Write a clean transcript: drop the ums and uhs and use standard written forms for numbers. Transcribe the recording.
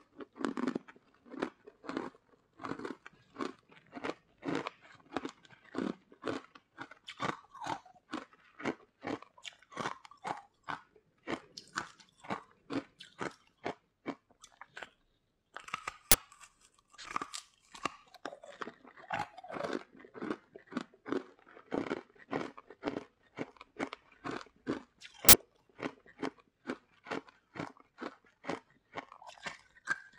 (no speech)